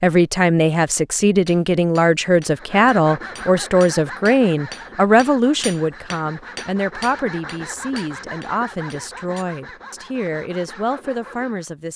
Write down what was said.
Every time they have succeeded in getting large herds of cattle or stores of grain, a revolution would come and their property be seized and often destroyed. Here, it is well for the farmers of this